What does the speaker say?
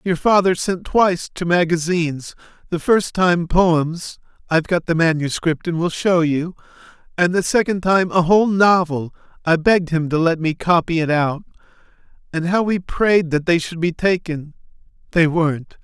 Your father sent twice to magazines. The first time poems. I've got the manuscript and will show you. And the second time a whole novel. I begged him to let me copy it out. And how we prayed that they should be taken. They weren't.